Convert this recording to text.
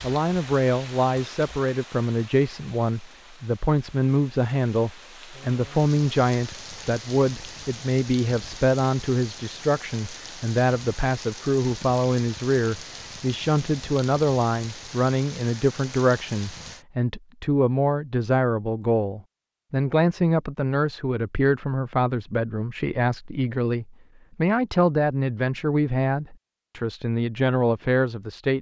A line of rail lies separated from an adjacent one, the pointsman moves a handle, and the foaming giant, that would, it may be, have sped on to his destruction, and that of the passive crew who follow in his rear, is shunted to another line, running in a different direction, and to a more desirable goal. Then glancing up at the nurse who had appeared from her father's bedroom, she asked eagerly, "May I tell Dad an adventure we've had?" Interest in the general affairs of the state